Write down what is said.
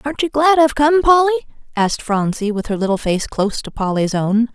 "Aren't you glad I've come, Polly?" asked Phronsie, with her little face close to Polly's own.